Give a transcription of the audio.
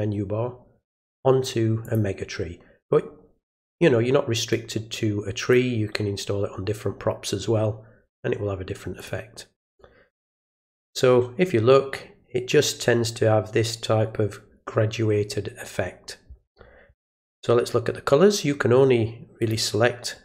menu bar onto a Megatree. But you know, you're not restricted to a tree. You can install it on different props as well, and it will have a different effect. So if you look, it just tends to have this type of graduated effect. So let's look at the colors. You can only really select